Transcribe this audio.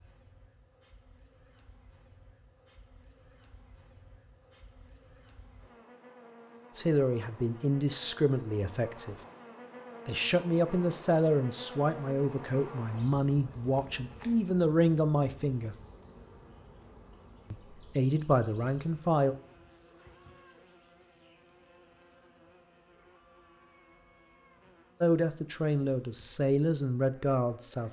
Artillery had been indiscriminately effective. They shut me up in the cellar and swiped my overcoat, my money, watch, and even the ring on my finger. Aided by the rank and file, load after trainload of sailors and Red Guards South